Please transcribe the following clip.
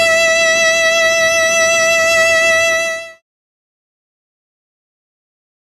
(no speech)